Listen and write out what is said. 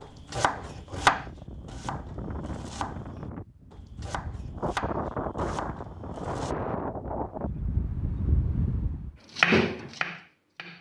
(no speech)